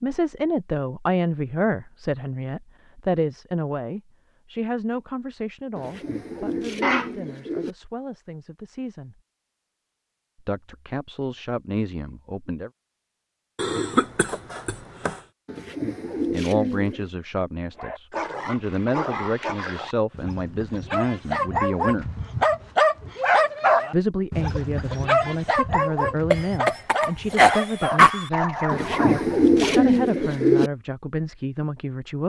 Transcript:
"Mrs. Innitt, though, I envy her," said Henriette. "That is, in a way. She has no conversation at all, but her little dinners are the swellest things of the season." Dr. Capsule's Shopnasium opened in all branches of Shopnastics. Under the medical direction of yourself and my business management would be a winner. Visibly angry the other morning when I took to her the early mail, and she discovered that Mrs. Van Berg got ahead of her in the matter of Jakubinski, the monkey virtuoso.